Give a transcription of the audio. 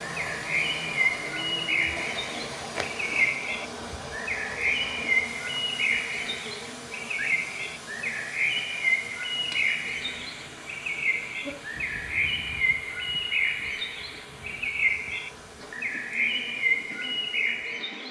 (no speech)